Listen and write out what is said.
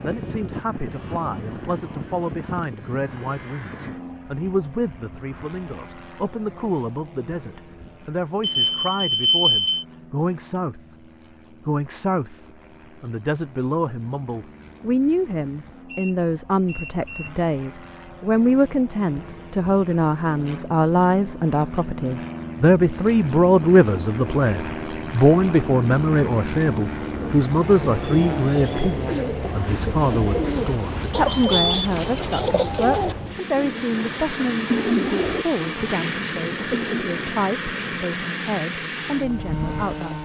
Then it seemed happy to fly and pleasant to follow behind great white wings. And he was with the 3 flamingos, up in the cool above the desert, and their voices cried before him, "Going south, going south." And the desert below him mumbled, "We knew him in those unprotected days, when we were content to hold in our hands our lives and our property. There be 3 broad rivers of the plain, born before memory or fable, whose mothers are 3 grey pigs, and whose father was scorned." Captain Graham, however, stuck to his work. Very soon the specimens in the halls began to show the fixity of type, both in head and in general outline.